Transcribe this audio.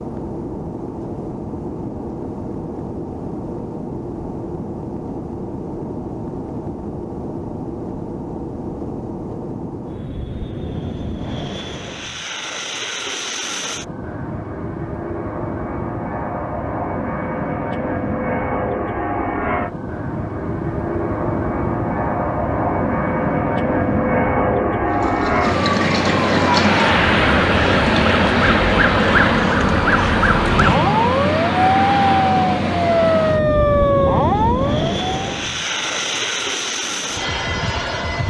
(no speech)